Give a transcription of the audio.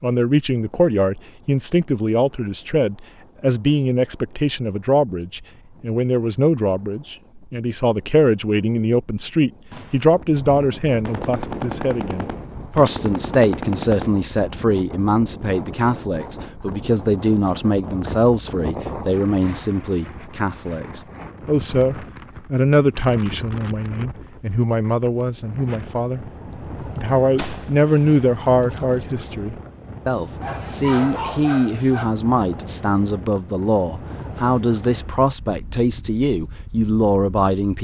On their reaching the courtyard, he instinctively altered his tread, as being in expectation of a drawbridge, and when there was no drawbridge, and he saw the carriage waiting in the open street, he dropped his daughter's hand and clasped his head again. Protestant state can certainly set free, emancipate the Catholics, but because they do not make themselves free, they remain simply Catholics. Oh, sir, at another time you shall know my name, and who my mother was, and who my father, and how I never knew their hard history. See, he who has might stands above the law. How does this prospect taste to you, you law-abiding people?